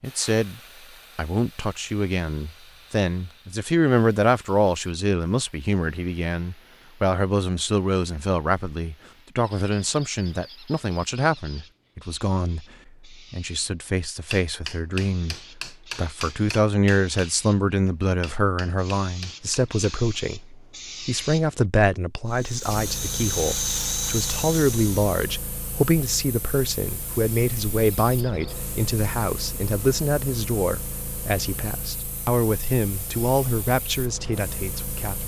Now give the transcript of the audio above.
It said, "I won't touch you again." Then, as if he remembered that after all she was ill and must be humoured, he began, while her bosom still rose and fell rapidly, to talk with an assumption that nothing much had happened. It was gone, and she stood face to face with her dream, that for 2,000 years had slumbered in the blood of her and her line. The step was approaching. He sprang off the bed and applied his eye to the keyhole, which was tolerably large, hoping to see the person who had made his way by night into the house and had listened at his door as he passed. Hour with him to all her rapturous tete-a-tetes with Catherine.